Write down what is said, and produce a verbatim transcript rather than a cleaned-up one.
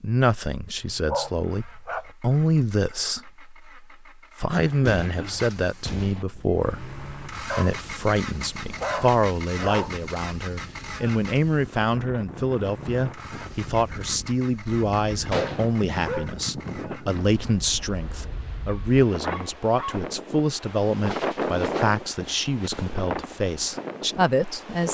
"Nothing," she said slowly. "Only this. Five men have said that to me before, and it frightens me." Varro lay lightly around her, and when Amory found her in Philadelphia he thought her steely blue eyes held only happiness, a latent strength. A realism was brought to its fullest development by the facts that she was compelled to face. Of it, as